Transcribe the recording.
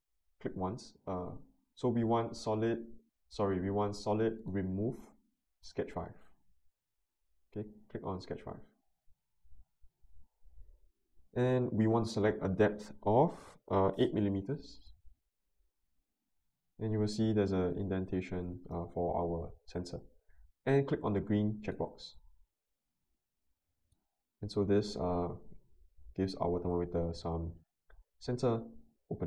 click once. So we want solid remove sketch 5. Okay, click on sketch 5. And we want to select a depth of 8 millimeters. And you will see there's an indentation for our sensor. And click on the green checkbox. And so this gives our thermometer some sensor